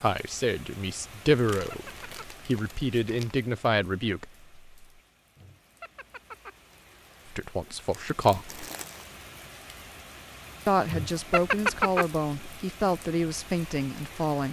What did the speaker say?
"I said, Miss Devereaux," he repeated in dignified rebuke. "At once for Chicago." Scott had just broken his collarbone. He felt that he was fainting and falling.